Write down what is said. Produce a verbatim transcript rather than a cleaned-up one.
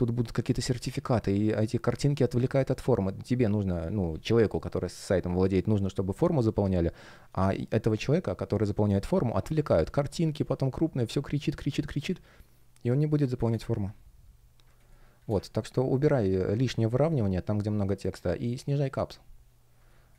Тут будут какие-то сертификаты, и эти картинки отвлекают от формы. Тебе нужно, ну, человеку, который с сайтом владеет, нужно, чтобы форму заполняли, а этого человека, который заполняет форму, отвлекают. Картинки, потом крупные, все кричит, кричит, кричит, и он не будет заполнять форму. Вот, так что убирай лишнее выравнивание там, где много текста, и снижай капс.